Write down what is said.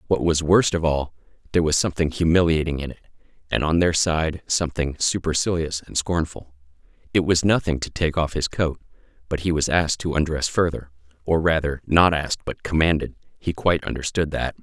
What was worst of all, there was something humiliating in it, and on their side, something supercilious and scornful. It was nothing to take off his coat, but he was asked to undress further, or rather, not asked but commanded. He quite understood that.